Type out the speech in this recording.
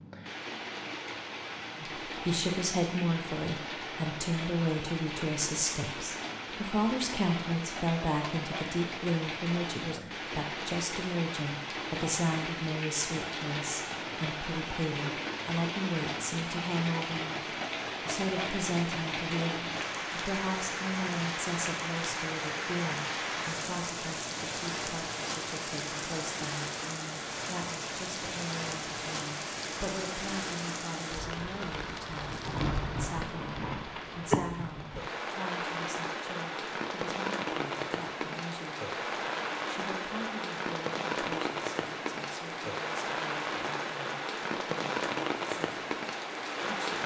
He shook his head mournfully and turned away to retrace his steps. The father's countenance fell back into the deep gloom from which it was but just emerging at the sound of Mary's sweet voice, and pretty pleading, a leaden weight seemed to hang over him, a sort of presentiment of evil, perhaps unknown excess of low-spirited feeling, in consequence of the two touches which had taken place that afternoon. That was just what he knew at the time, but what apparently he thought he was unknown at the time, and sat on, trying to himself joy. It was not a thing that kept him miserable. She would probably feel the impatience of its uncertainties to her.